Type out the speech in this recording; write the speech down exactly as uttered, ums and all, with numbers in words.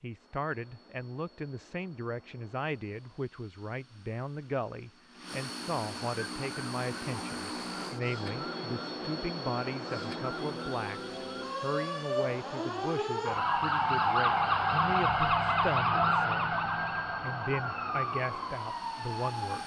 He started and looked in the same direction as I did, which was right down the gully, and saw what had taken my attention, namely the stooping bodies of a couple of blacks hurrying away through the bushes at a pretty good rate. "I may have been stunned," I said, and then I gasped out the one word,